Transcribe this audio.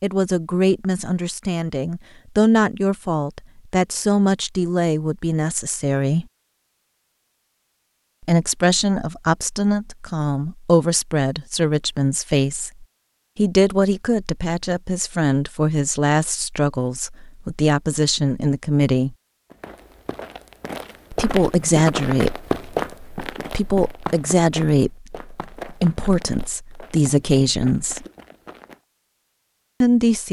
it was a great misunderstanding, though not your fault, that so much delay would be necessary." An expression of obstinate calm overspread Sir Richmond's face. He did what he could to patch up his friend for his last struggles with the opposition in the committee. People exaggerate importance these occasions. NDC